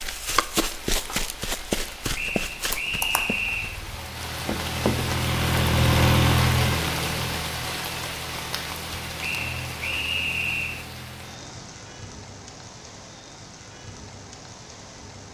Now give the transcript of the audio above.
(no speech)